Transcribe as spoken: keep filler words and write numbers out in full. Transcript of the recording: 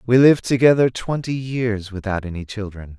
We lived together twenty years without any children.